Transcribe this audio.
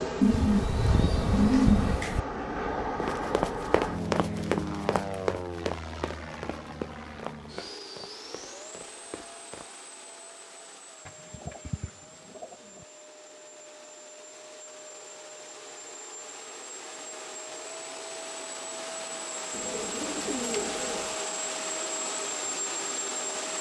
(no speech)